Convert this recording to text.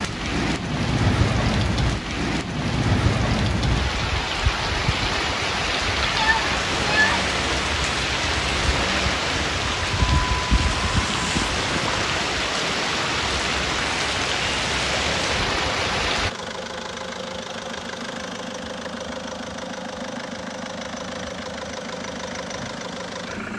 (no speech)